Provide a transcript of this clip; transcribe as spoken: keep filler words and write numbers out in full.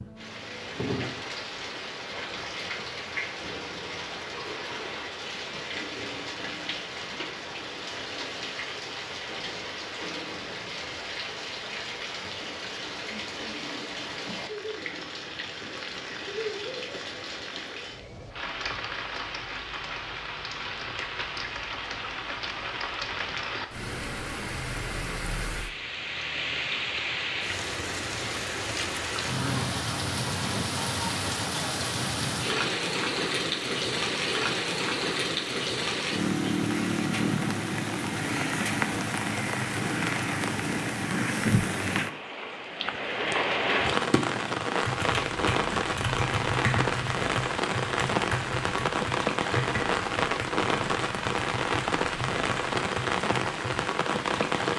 (no speech)